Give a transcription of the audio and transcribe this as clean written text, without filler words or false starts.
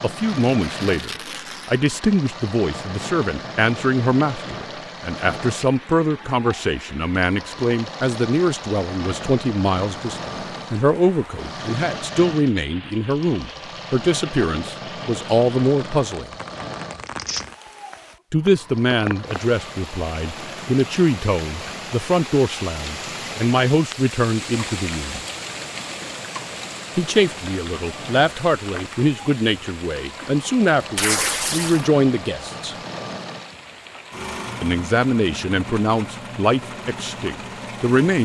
A few moments later, I distinguished the voice of the servant answering her master, and after some further conversation, a man exclaimed, as the nearest dwelling was 20 miles distant, and her overcoat and hat still remained in her room. Her disappearance was all the more puzzling. To this the man addressed replied, in a cheery tone, the front door slammed, and my host returned into the room. He chaffed me a little, laughed heartily in his good-natured way, and soon afterwards we rejoined the guests. An examination and pronounced life extinct. The remains